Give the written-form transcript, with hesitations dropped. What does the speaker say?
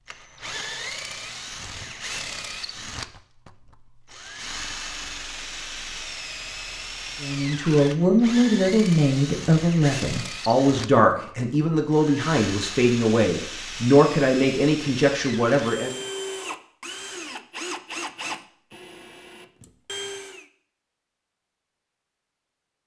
Into a lonely little maid of 11. All was dark, and even the glow behind was fading away, nor could I make any conjecture whatever.